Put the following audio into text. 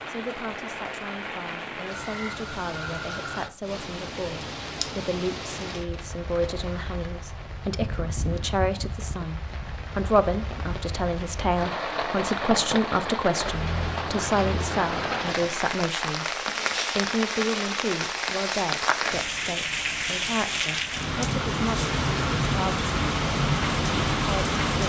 So the party sat round the fire in the Salisbury parlour where they had sat so often before, with the lutes and wreaths embroidered on the hangings, and Icarus in the chariot of the sun, and Robin, after telling his tale, answered question after question, till silence fell, and all sat motionless, thinking of the woman who, while dead, yet spake, in character, not of his mother, but of his father's name, and whose head and